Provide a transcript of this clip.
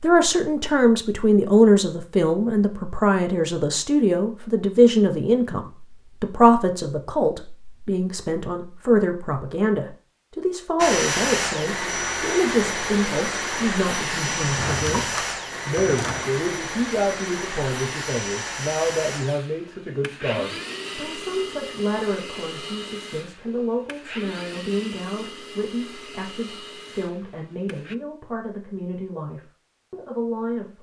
There are certain terms between the owners of the film and the proprietors of the studio for the division of the income, the profits of the cult being spent on further propaganda. To these followers, I would say, the religious impulse need not be contained for good. No, there is a huge attribute upon this defenders, now that we have made such a good start. By some such ladder of quantities as this, can the local scenario be endowed, written, acted, filmed, and made a real part of the community life, of a line of